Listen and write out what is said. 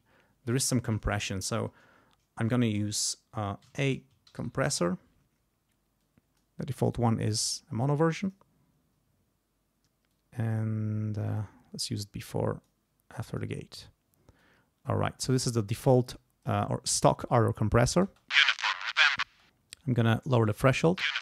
there is some compression. So I'm going to use a compressor. The default one is a mono version. And let's use it before, after the gate. All right, so this is the default or stock RO compressor. I'm going to lower the threshold.